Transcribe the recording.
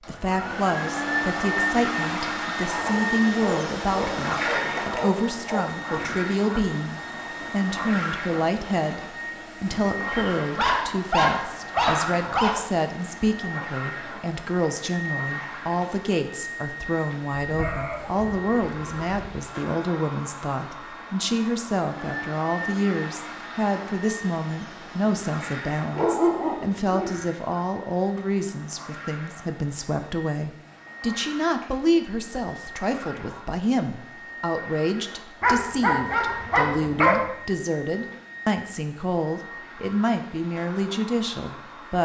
The fact was that the excitement of the seething world about her had overstrung her trivial being and turned her light head until it whirled too fast. As Redcliffe said in speaking of her, and girls generally, all the gates are thrown wide open. All the world was mad, was the older woman's thought, and she herself, after all the years, had for this moment no sense of balance, and felt as if all old reasons for things had been swept away. Did she not believe herself trifled with by him, outraged, deceived, deluded, deserted? It might seem cold, it might be merely judicial, but